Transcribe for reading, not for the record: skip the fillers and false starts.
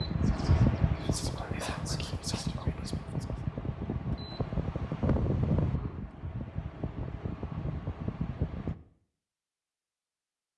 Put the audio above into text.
(no speech)